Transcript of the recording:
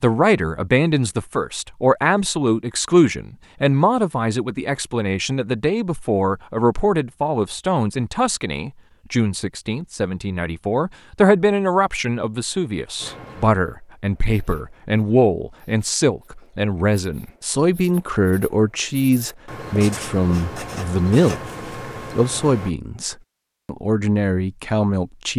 The writer abandons the first, or absolute exclusion, and modifies it with the explanation that the day before a reported fall of stones in Tuscany, June 16, 1794, there had been an eruption of Vesuvius. Butter and paper and wool and silk and resin. Soybean curd or cheese made from the milk of soybeans. Ordinary cow milk cheese.